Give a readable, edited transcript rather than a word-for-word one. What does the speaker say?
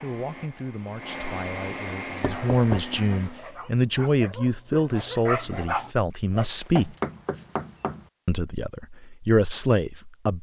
We were walking through the March twilight where it was as warm as June, and the joy of youth filled his soul so that he felt he must speak. One to the other, "You're a slave, a